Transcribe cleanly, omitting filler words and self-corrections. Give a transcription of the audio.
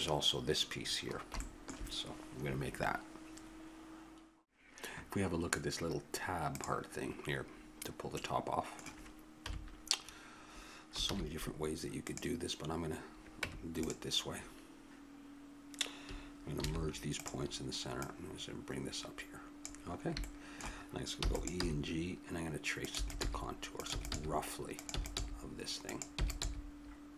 also this piece here. So I'm going to make that. If we have a look at this little tab part thing here to pull the top off. So many different ways that you could do this, but I'm going to do it this way. I'm going to merge these points in the center. I'm going to bring this up here. Okay. I'm just going to go E and G, and I'm going to trace the contours roughly of this thing.